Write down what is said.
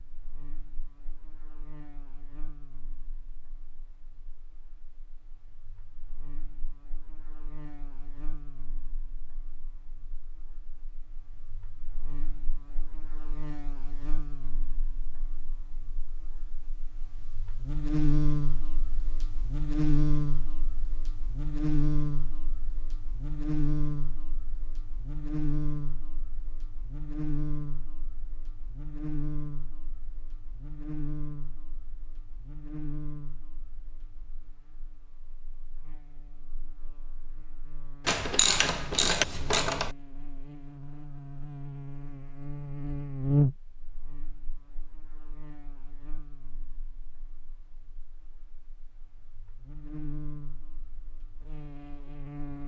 (no speech)